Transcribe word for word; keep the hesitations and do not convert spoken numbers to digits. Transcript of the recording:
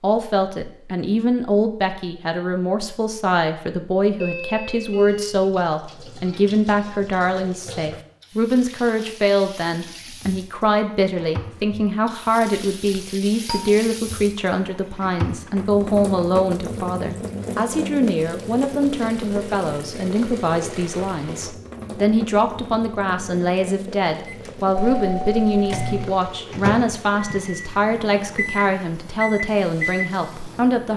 All felt it, and even old Becky had a remorseful sigh for the boy who had kept his word so well and given back her darlings safe. Reuben's courage failed then, and he cried bitterly, thinking how hard it would be to leave the dear little creature under the pines and go home alone to father. As he drew near, one of them turned to her fellows and improvised these lines. Then he dropped upon the grass and lay as if dead, while Reuben, bidding Eunice keep watch, ran as fast as his tired legs could carry him to tell the tale and bring help. Round up the